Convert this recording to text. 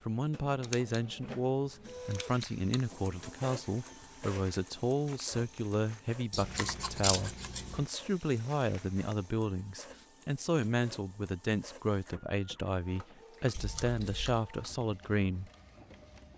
From one part of these ancient walls, and fronting an inner court of the castle, arose a tall, circular, heavy buttressed tower, considerably higher than the other buildings, and so mantled with a dense growth of aged ivy as to stand a shaft of solid green.